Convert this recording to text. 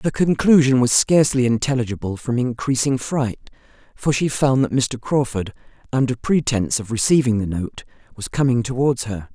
The conclusion was scarcely intelligible from increasing fright, for she found that Mr. Crawford, under pretence of receiving the note, was coming towards her.